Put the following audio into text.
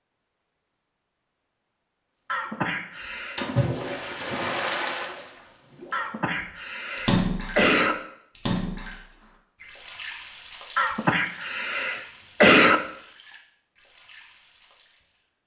(no speech)